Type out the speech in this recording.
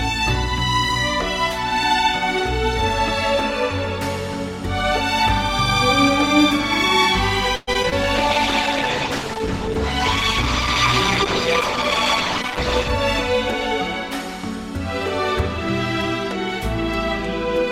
(no speech)